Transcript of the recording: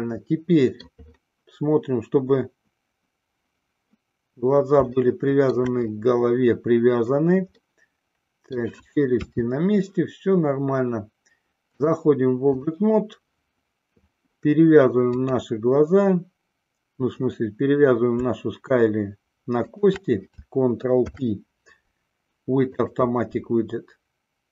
Теперь смотрим, чтобы глаза были привязаны к голове, привязаны. Так, челюсти на месте, все нормально. Заходим в Object Mode, перевязываем наши глаза, ну в смысле перевязываем нашу Skyly на кости, Ctrl-P, with Automatic Widget.